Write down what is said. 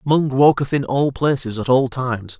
Mung walketh in all places at all times,